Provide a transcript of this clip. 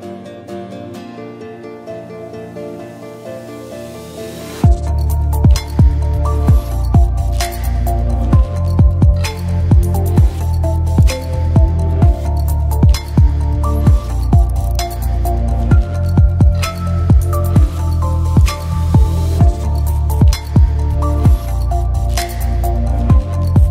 (no speech)